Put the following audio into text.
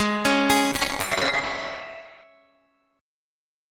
(no speech)